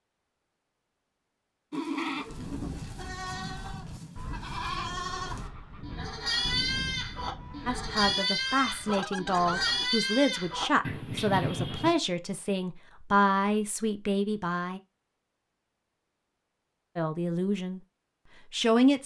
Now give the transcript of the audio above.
Hug was a fascinating doll whose lids would shut so that it was a pleasure to sing, "Bye, sweet baby, bye." The illusion, showing its